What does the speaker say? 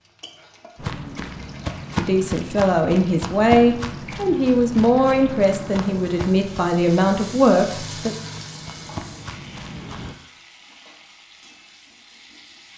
The decent fellow in his way, and he was more impressed than he would admit by the amount of work that